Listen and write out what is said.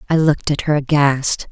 I looked at her aghast.